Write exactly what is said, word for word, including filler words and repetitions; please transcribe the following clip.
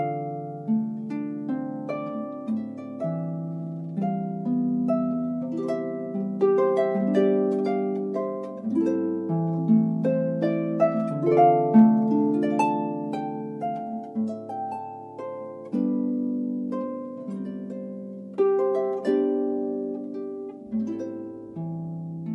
(no speech)